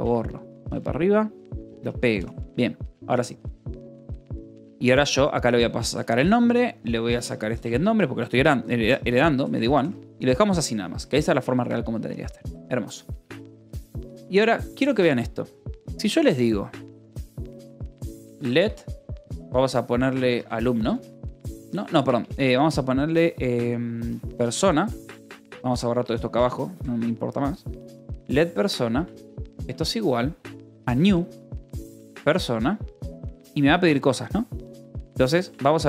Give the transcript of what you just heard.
Lo borro. Voy para arriba. Lo pego. Bien, ahora sí. Y ahora yo acá le voy a sacar el nombre. Le voy a sacar este getNombre porque lo estoy heredando. Me da igual. Y lo dejamos así nada más. Que esa es la forma real como tendría que estar. Hermoso. Y ahora quiero que vean esto. Si yo les digo let, vamos a ponerle alumno. No, perdón. Vamos a ponerle persona. Vamos a borrar todo esto acá abajo. No me importa más. Let persona. Esto es igual a new persona. Y me va a pedir cosas, ¿no? Entonces vamos a